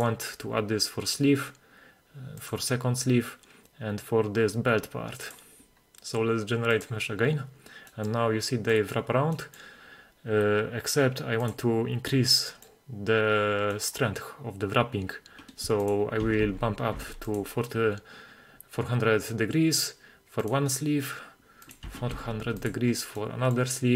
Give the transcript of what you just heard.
want to add this for sleeve, for second sleeve, and for this belt part. So let's generate mesh again, and now you see they wrap around, except I want to increase the strength of the wrapping, so I will bump up to 400 degrees for one sleeve, 400 degrees for another sleeve.